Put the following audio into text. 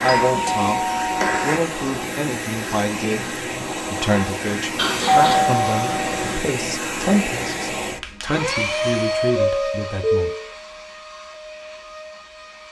I won't, Tom. We'll approve anything you find good, returned the Fridge. Back from them, the pace, 10 paces. 20 we retreated with that moment.